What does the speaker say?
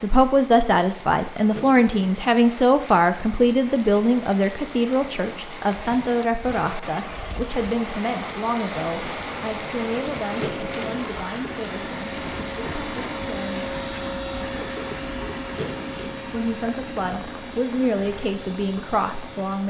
The Pope was thus satisfied, and the Florentines, having so far completed the building of their cathedral church of Santa Reparata, which had been commenced long ago, as to enable them to perform divine services, when he sent the flood, was merely a case of being crossed along